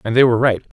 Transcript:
And they were right.